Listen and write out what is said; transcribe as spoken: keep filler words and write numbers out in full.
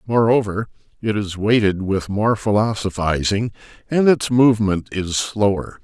Moreover, it is weighted with more philosophizing, and its movement is slower.